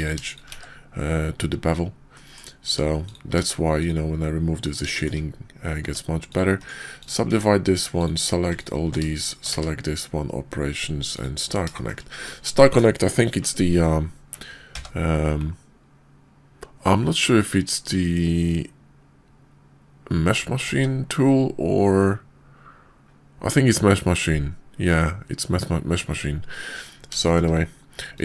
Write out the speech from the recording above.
edge to the bevel. So that's why, you know, when I remove this, the shading gets much better. Subdivide this one, select all these, select this one, operations, and Star Connect. Star Connect, I think it's the I'm not sure if it's the Mesh Machine tool, or I think it's Mesh Machine. Yeah, it's Mesh Machine. So anyway,